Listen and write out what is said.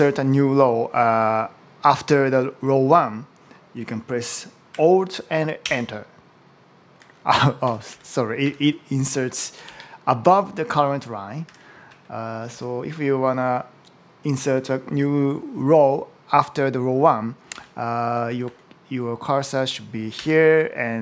insert a new row after the row 1, you can press Alt and Enter. Sorry, it inserts above the current line. So if you wanna insert a new row after the row 1, your cursor should be here, and